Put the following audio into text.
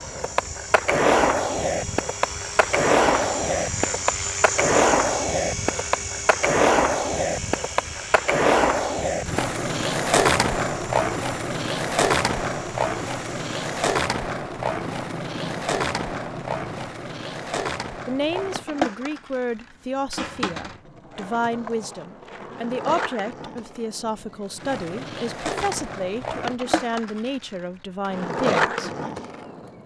The name is from the Greek word theosophia, divine wisdom, and the object of theosophical study is professedly to understand the nature of divine things.